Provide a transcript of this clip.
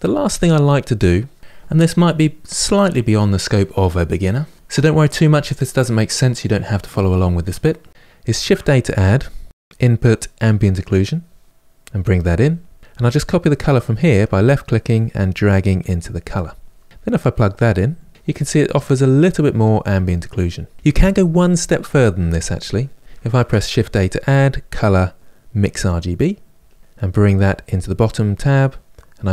The last thing I like to do, and this might be slightly beyond the scope of a beginner, so don't worry too much if this doesn't make sense, you don't have to follow along with this bit, is Shift A to add, input ambient occlusion, and bring that in. And I'll just copy the color from here by left clicking and dragging into the color. Then if I plug that in, you can see it offers a little bit more ambient occlusion. You can go one step further than this actually. If I press Shift A to add, color, mix RGB, and bring that into the bottom tab, and I